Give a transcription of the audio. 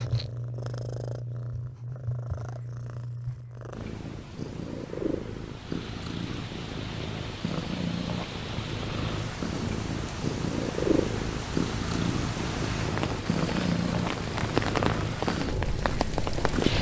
(no speech)